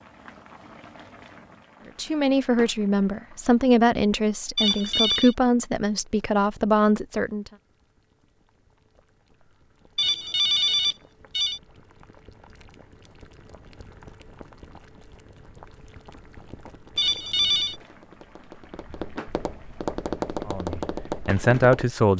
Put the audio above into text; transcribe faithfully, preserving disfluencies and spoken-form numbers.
Too many for her to remember. Something about interest and things called coupons that must be cut off the bonds at certain times. And sent out his soldiers